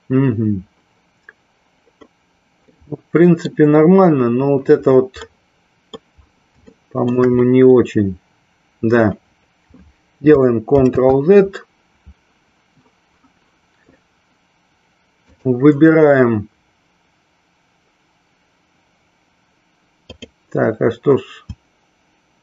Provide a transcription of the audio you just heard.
Угу. В принципе нормально, но вот это вот, по-моему, не очень. Да. Делаем Ctrl-Z. Выбираем. Так, а что ж...